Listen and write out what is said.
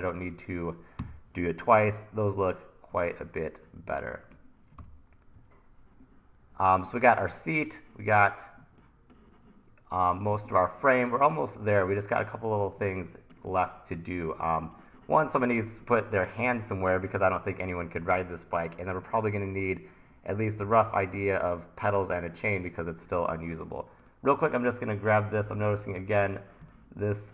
I don't need to do it twice. Those look quite a bit better. So we got our seat, we got most of our frame. We're almost there. We just got a couple little things left to do. One, someone needs to put their hand somewhere because I don't think anyone could ride this bike, and then we're probably going to need at least a rough idea of pedals and a chain because it's still unusable. Real quick, I'm just going to grab this. I'm noticing again this